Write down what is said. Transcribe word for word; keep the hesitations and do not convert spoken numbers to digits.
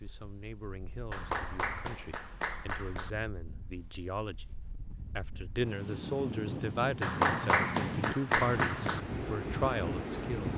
to some neighboring hills of your country, and to examine the geology. After dinner the soldiers divided themselves into two parties for a trial of skill.